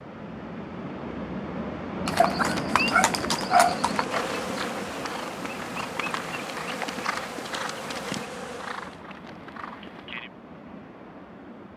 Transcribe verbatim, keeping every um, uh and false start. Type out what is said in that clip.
(no speech)